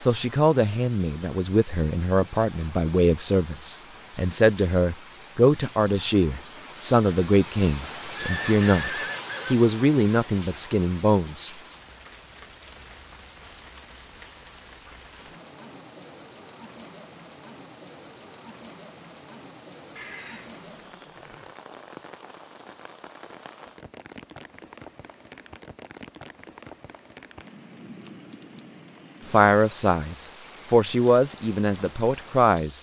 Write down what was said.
So she called a handmaid that was with her in her apartment by way of service, and said to her, "Go to Ardashir, son of the great king, and fear not. He was really nothing but skin and bones." Fire of sighs, for she was, even as the poet cries,